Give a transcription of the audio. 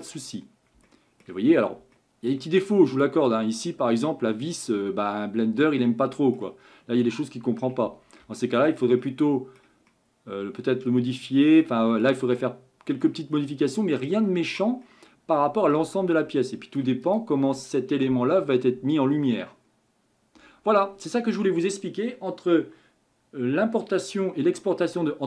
ceci. Vous voyez, alors, il y a des petits défauts, je vous l'accorde. Hein. Ici, par exemple, la vis, un Blender, il n'aime pas trop, quoi. Là, il y a des choses qu'il ne comprend pas. Dans ces cas-là, il faudrait plutôt peut-être le modifier. Enfin, là, il faudrait faire quelques petites modifications, mais rien de méchant par rapport à l'ensemble de la pièce. Et puis, tout dépend comment cet élément-là va être mis en lumière. Voilà, c'est ça que je voulais vous expliquer entre l'importation et l'exportation de